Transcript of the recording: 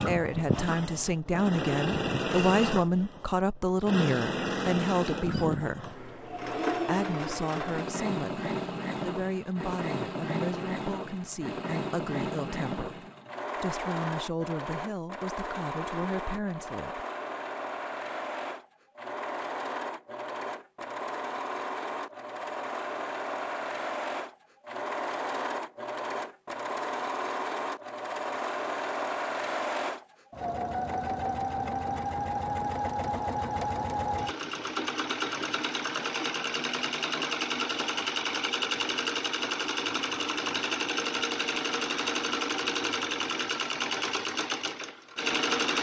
Ere it had time to sink down again, the wise woman caught up the little mirror and held it before her. Agnes saw her assailant, the very embodiment of miserable conceit and ugly ill temper. Just round the shoulder of the hill was the cottage where her parents lived.